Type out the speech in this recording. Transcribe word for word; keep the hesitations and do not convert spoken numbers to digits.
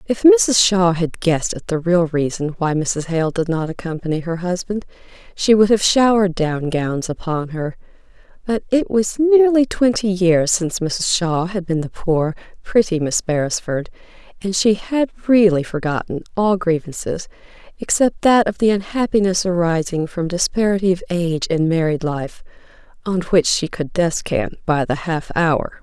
If Missus Shaw had guessed at the real reason why Missus Hale did not accompany her husband, she would have showered down gowns upon her. But it was nearly twenty years since Missus Shaw had been the poor, pretty Miss Beresford, and she had really forgotten all grievances, except that of the unhappiness arising from disparity of age in married life, on which she could descant by the half hour.